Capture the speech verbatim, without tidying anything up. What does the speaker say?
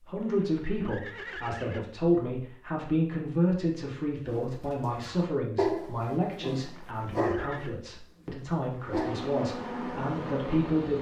Hundreds of people, as they have told me, have been converted to free thought by my sufferings, my lectures and my pamphlets. At the time Christmas was, and that people did